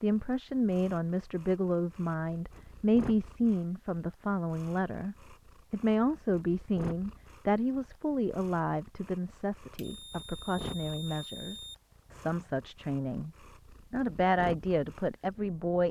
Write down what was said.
The impression made on Mr. Bigelow's mind may be seen from the following letter. It may also be seen that he was fully alive to the necessity of precautionary measures. Some such training. Not a bad idea to put every boy